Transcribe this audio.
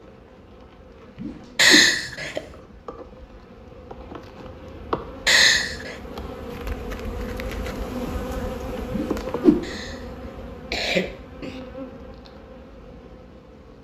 (no speech)